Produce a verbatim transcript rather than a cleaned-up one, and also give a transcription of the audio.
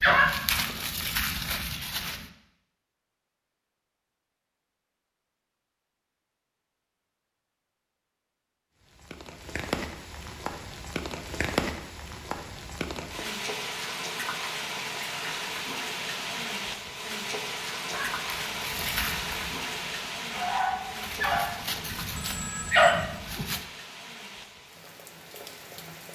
(no speech)